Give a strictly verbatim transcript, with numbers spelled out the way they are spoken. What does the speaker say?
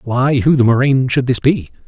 Why, who the Moraine should this be?